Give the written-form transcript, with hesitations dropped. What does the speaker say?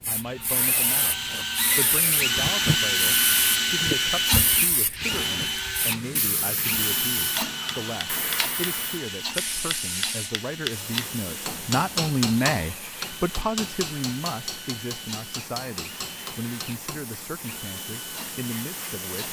I might phone with a mouse. But bring me a doll to play with, give me a cup of tea with sugar in it, and maybe I should be appeased. Celeste, it is clear that such persons as the writer of these notes not only may, but positively must exist in our society, when we consider the circumstances in the midst of which